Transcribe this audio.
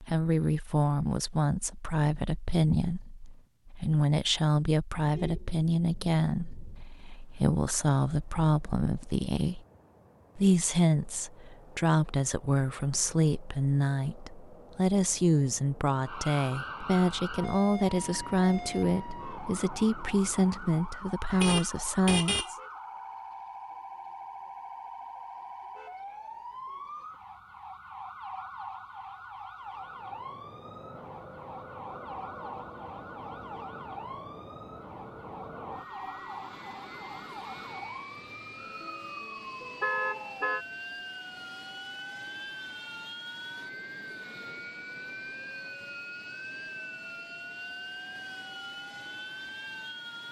Every reform was once a private opinion, and when it shall be a private opinion again, it will solve the problem of the age. These hints, dropped as it were from sleep and night, let us use in broad day. Magic and all that is ascribed to it is a deep presentiment of the powers of science.